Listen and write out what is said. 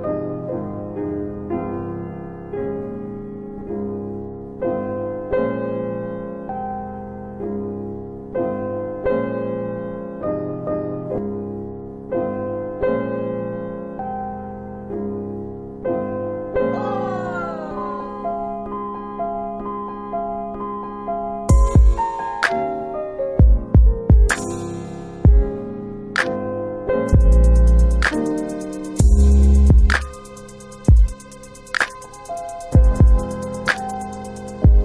(no speech)